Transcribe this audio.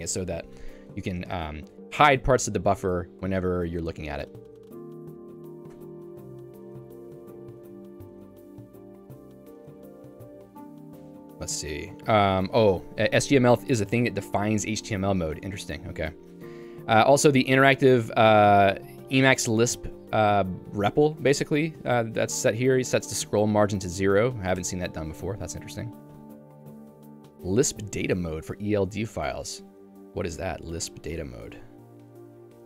it so that you can hide parts of the buffer whenever you're looking at it. Let's see. SGML is a thing that defines HTML mode. Interesting. Okay. Also, the interactive Emacs Lisp REPL, basically, that's set here. He sets the scroll margin to 0. I haven't seen that done before. That's interesting. Lisp data mode for ELD files. What is that? Lisp data mode.